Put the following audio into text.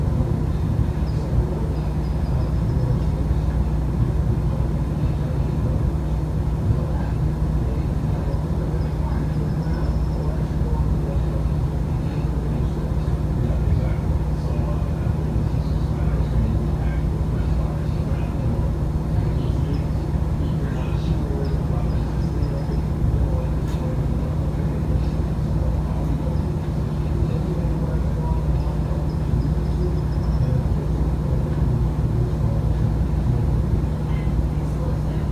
(no speech)